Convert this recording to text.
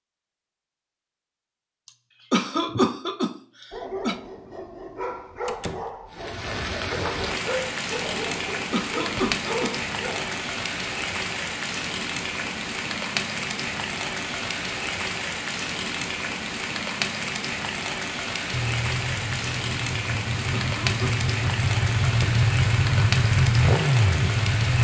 (no speech)